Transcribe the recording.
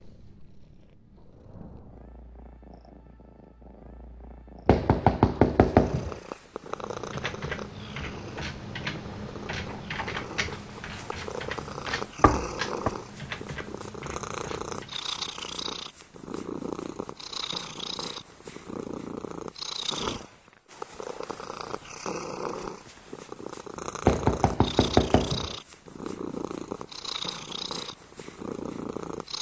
(no speech)